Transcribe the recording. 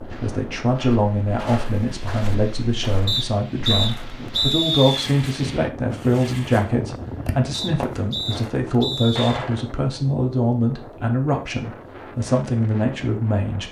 as they trudge along in their off-limits behind the legs of the show beside the drum, but all dogs seem to suspect their frills and jackets, and to sniff at them as if they thought those articles of personal adornment an eruption, or something in the nature of mange